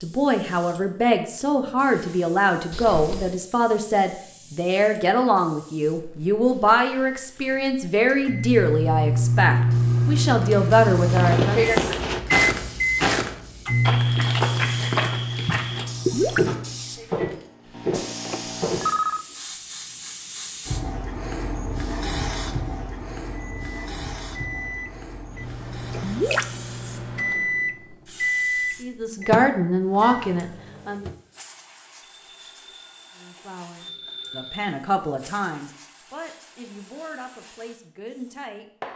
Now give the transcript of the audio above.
The boy, however, begged so hard to be allowed to go that his father said, "There, get along with you. You will buy your experience very dearly, I expect. We shall deal better with our apprentices." See this garden and walk in it on the flowers. The pen a couple of times, but if you board up a place good and tight,